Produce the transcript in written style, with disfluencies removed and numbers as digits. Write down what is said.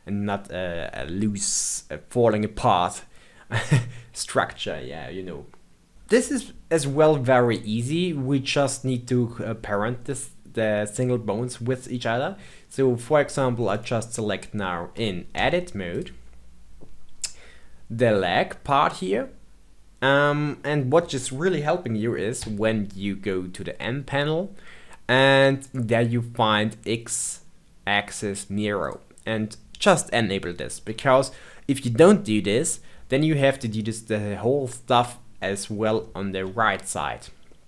and not a loose, falling apart structure. Yeah, you know. This is as well very easy. We just need to parent the single bones with each other. So for example, I just select now in edit mode the leg part here. And what is really helping you is when you go to the M panel and there you find X-axis Miro, and just enable this, because if you don't do this, then you have to do this the whole stuff as well on the right side.